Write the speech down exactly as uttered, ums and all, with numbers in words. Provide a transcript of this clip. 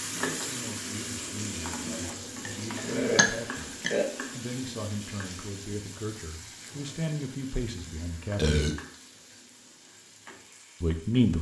Then he saw him turn towards the other Kircher, who was standing a few paces behind the captain. Wait, need the